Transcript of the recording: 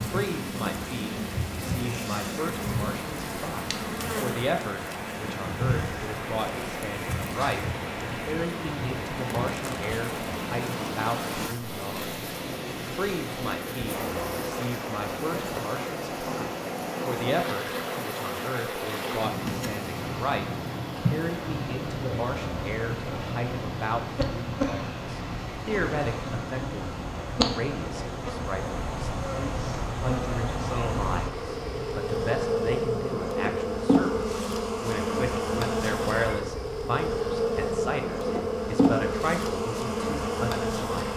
Free my fee, received my first marshal's spot, for the effort, which on earth would have brought me standing upright, carried me into the Martian air height of about 3 yards. Free my fee, received my first marshal's spot, for the effort, which on earth would have brought me standing upright, carried me into the Martian air to a height of about 3 yards. Theoretic effective radius of this rifle is 300 miles, but the best they can do in actual service, when equipped with their wireless finders and sighters, is but a trifle over 200 miles.